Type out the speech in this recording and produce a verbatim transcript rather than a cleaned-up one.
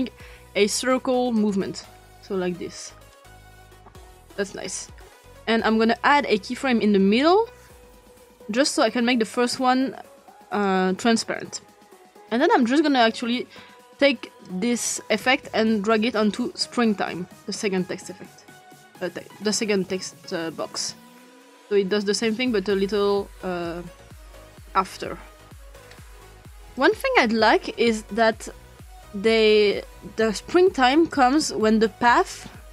a circle movement. So like this. That's nice. And I'm gonna add a keyframe in the middle, just so I can make the first one uh, transparent. And then I'm just gonna actually take this effect and drag it onto springtime, the second text effect, uh, te the second text uh, box. So it does the same thing, but a little uh, after. One thing I'd like is that they, the springtime comes when the path